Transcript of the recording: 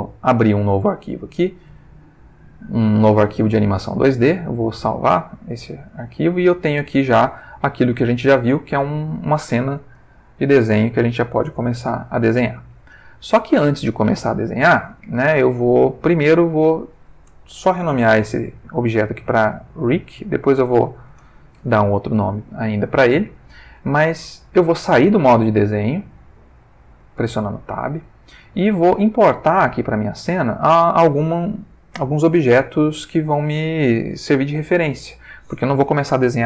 abrir um novo arquivo aqui, um novo arquivo de animação 2D, eu vou salvar esse arquivo e eu tenho aqui já aquilo que a gente já viu, que é uma cena de desenho que a gente já pode começar a desenhar. Só que antes de começar a desenhar, né, primeiro vou só renomear esse objeto aqui para Rick, depois eu vou dar um outro nome ainda para ele, mas eu vou sair do modo de desenho, pressionando Tab, e vou importar aqui para minha cena alguns objetos que vão me servir de referência, porque eu não vou começar a desenhar